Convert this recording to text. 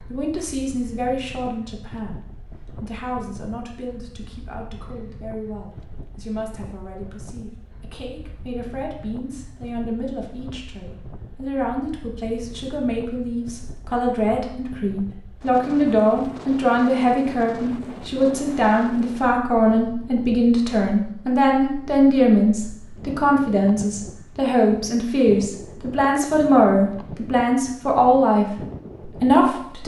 The winter season is very short in Japan, and the houses are not built to keep out the cold very well, as you must have already perceived. A cake made of red beans lay on the middle of each tray, and around it were placed sugar maple leaves colored red and green. Locking the door and drawing the heavy curtain, she would sit down in the far corner and begin to turn. And then the endearments, the confidences, the hopes and fears, the plans for the morrow, the plans for all life. Enough to